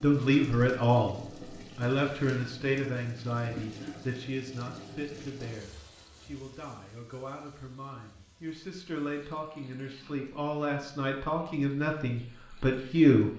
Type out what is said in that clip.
Don't leave her at all. I left her in a state of anxiety that she is not fit to bear. She will die or go out of her mind. Your sister lay talking in her sleep all last night, talking of nothing but you.